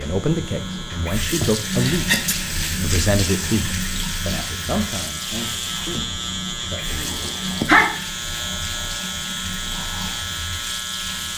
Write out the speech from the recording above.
and opened the case, whence she took a leaf and presented it to him. But after some time, Aunt Christine started to